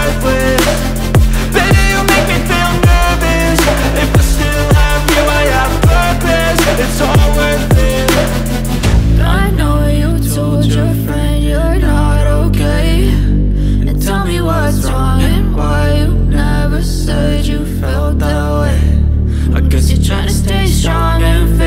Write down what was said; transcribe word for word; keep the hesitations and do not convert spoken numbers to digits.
with. Baby, you make me feel nervous. If I still have you, I have purpose. It's all worth it. I know you told your friend you're not okay, and tell me what's wrong and why you never said you felt that way. I guess you're trying to stay strong and